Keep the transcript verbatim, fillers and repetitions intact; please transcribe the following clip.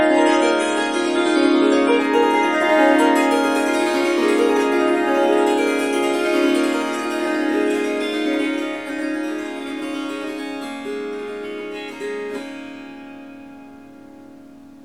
(no speech)